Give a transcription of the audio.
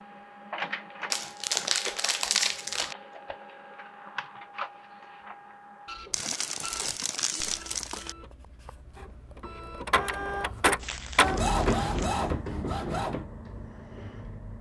(no speech)